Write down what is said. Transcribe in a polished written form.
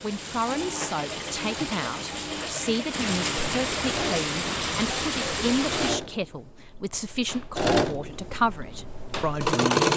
When thoroughly soaked, take it out, see that it is perfectly clean, and put it in the fish kettle with sufficient cold water to cover it. Fried